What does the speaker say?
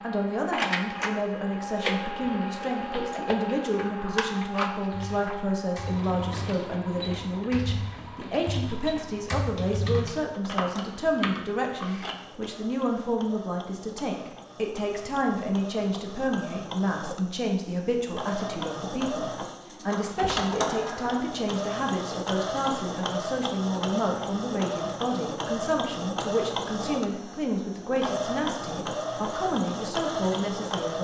And on the other hand, whenever an accession of pecuniary strength puts the individual in a position to unfold his life process in larger scope and with additional reach, the ancient propensities of the race will assert themselves in determining the direction which the new unfolding of life is to take. It takes time for any change to permeate the mass and change the habitual attitude of the people. And especially it takes time to change the habits of those classes that are socially more remote from the radiant body. Consumption, to which the consumer clings with the greatest tenacity, are commonly the so-called necessaries